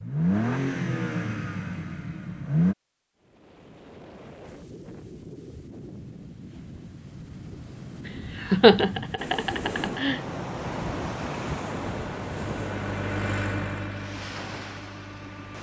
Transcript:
(no speech)